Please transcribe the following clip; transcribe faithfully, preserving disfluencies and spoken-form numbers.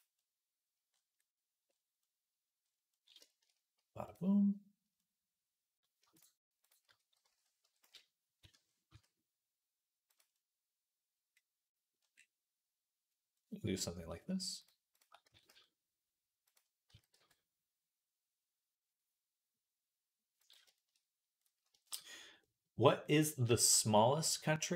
Bada boom. We'll do something like this. What is the smallest country